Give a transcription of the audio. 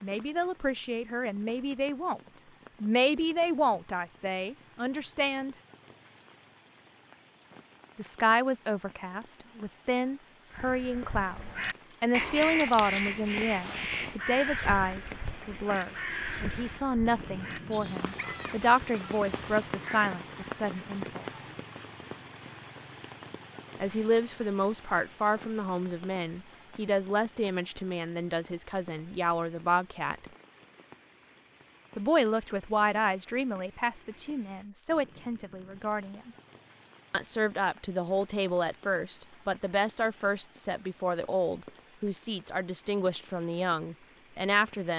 Maybe they'll appreciate her, and maybe they won't. Maybe they won't, I say. Understand? The sky was overcast, with thin, hurrying clouds, and the feeling of autumn was in the air, but David's eyes were blurred, and he saw nothing before him. The doctor's voice broke the silence with sudden impulse. As he lives for the most part far from the homes of men, he does less damage to man than does his cousin, Yowler the bobcat. The boy looked with wide eyes dreamily past the two men so attentively regarding him. Not served up to the whole table at first, but the best are first set before the old, whose seats are distinguished from the young, and after them